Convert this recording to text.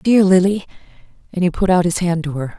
"Dear Lily," and he put out his hand to her.